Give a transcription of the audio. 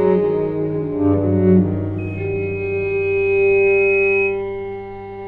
(no speech)